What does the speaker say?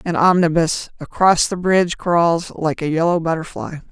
An omnibus across the bridge crawls like a yellow butterfly.